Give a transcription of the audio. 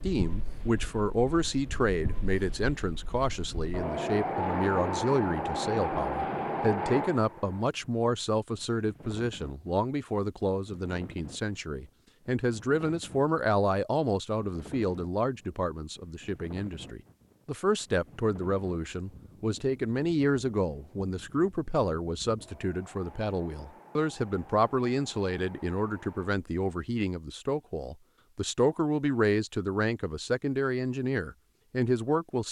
Steam, which for overseas trade made its entrance cautiously in the shape of a mere auxiliary to sail power, had taken up a much more self-assertive position long before the close of the 19th century, and has driven its former ally almost out of the field in large departments of the shipping industry. The first step toward the revolution was taken many years ago when the screw propeller was substituted for the paddle wheel. Propellers have been properly insulated in order to prevent the overheating of the stoke hole. The stoker will be raised to the rank of a secondary engineer, and his work will